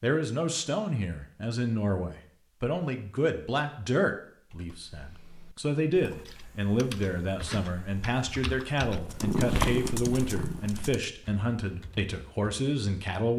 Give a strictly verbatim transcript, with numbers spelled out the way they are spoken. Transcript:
There is no stone here, as in Norway, but only good black dirt, Leif said. So they did, and lived there that summer, and pastured their cattle, and cut hay for the winter, and fished and hunted. They took horses and cattle